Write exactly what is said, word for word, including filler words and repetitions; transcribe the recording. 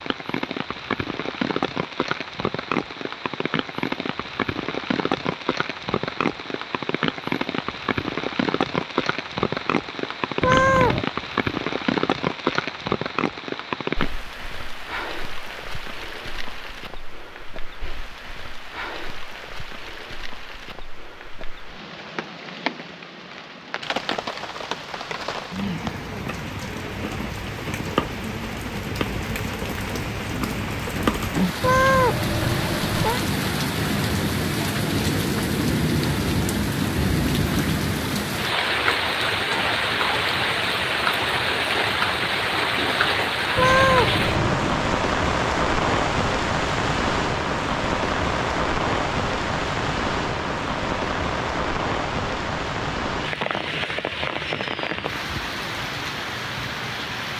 (no speech)